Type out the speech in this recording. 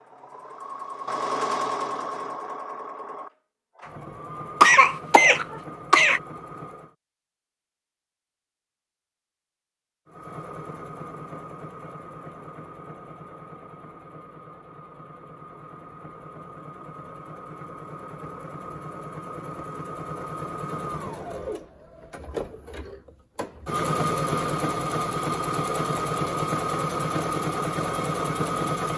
(no speech)